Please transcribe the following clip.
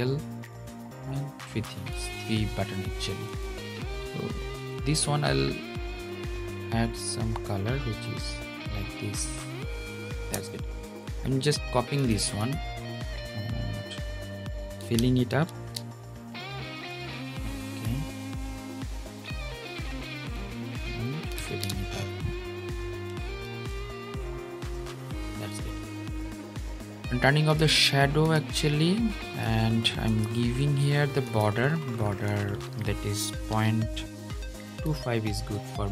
and 3 things, 3 button actually. So this one I'll add some color which is like this. That's good. I'm just copying this one and filling it up. Okay, and filling it up. That's it. I'm turning off the shadow actually, and I'm giving here the border that is 0.25 is good for